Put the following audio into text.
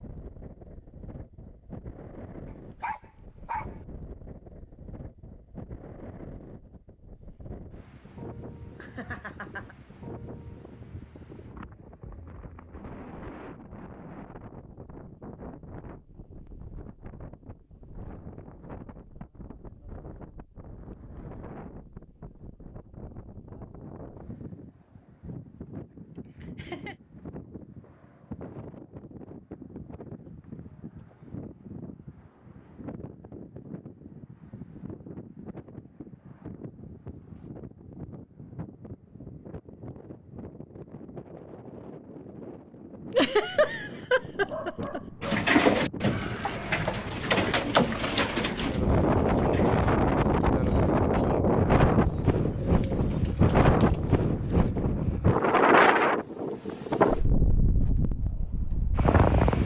(no speech)